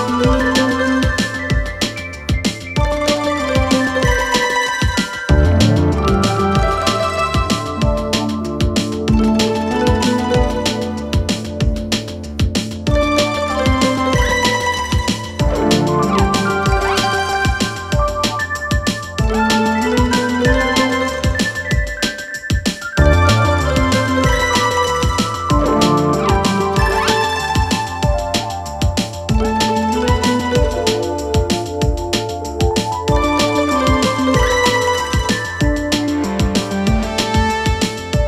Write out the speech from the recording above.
(no speech)